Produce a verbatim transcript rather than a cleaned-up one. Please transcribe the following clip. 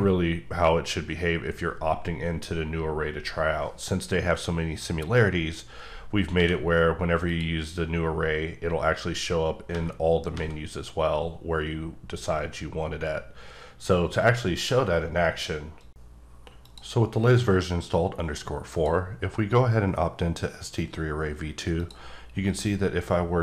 really how it should behave if you're opting into the new array to try out. Since they have so many similarities, we've made it where whenever you use the new array, it'll actually show up in all the menus as well where you decide you want it at. So to actually show that in action, so with the latest version installed underscore four, if we go ahead and opt into S T three Array v two, you can see that if I were